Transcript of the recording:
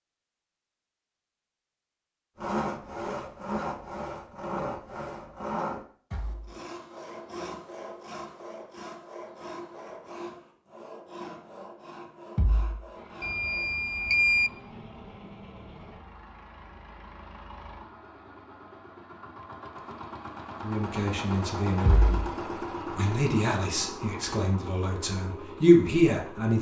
Communication into the inner room. "My Lady Alice," he exclaimed in a low tone. "You here! I need